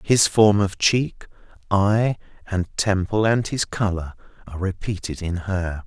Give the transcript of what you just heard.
His form of cheek, eye, and temple, and his colour are repeated in her.